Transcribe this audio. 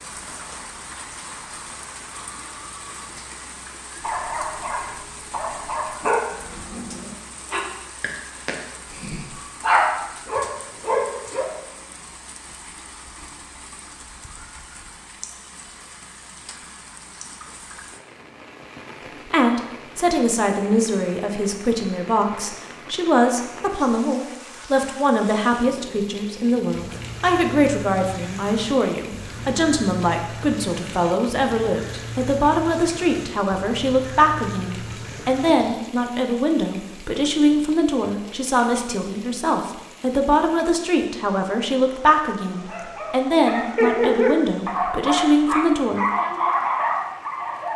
And, setting aside the misery of his quitting their box, she was, upon the whole, left one of the happiest creatures in the world. I have a great regard for him, I assure you. A gentleman-like, good sort of fellow as ever lived. At the bottom of the street, however, she looked back again, and then, not at a window, but issuing from the door, she saw Miss Tilney herself. At the bottom of the street, however, she looked back again, and then, not at a window, but issuing from the door,